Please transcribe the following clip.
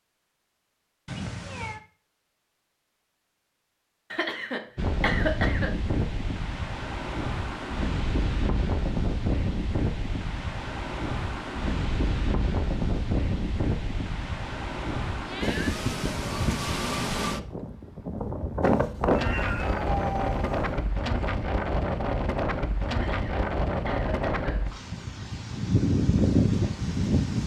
(no speech)